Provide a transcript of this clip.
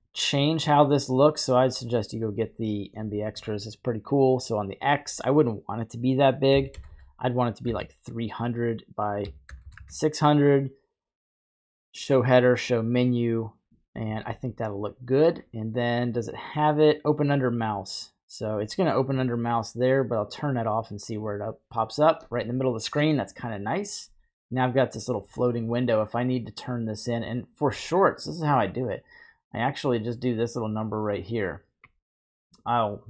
change how this looks, so I'd suggest you go get the MB Extras. It's pretty cool. So on the X, I wouldn't want it to be that big. I'd want it to be like 300 by 600. Show header, show menu, and I think that'll look good. And then does it have it open under mouse? So it's going to open under mouse there, but I'll turn that off and see where it pops up right in the middle of the screen. That's kind of nice. Now I've got this little floating window if I need to turn this in. And for shorts, this is how I do it. I actually just do this little number right here. I'll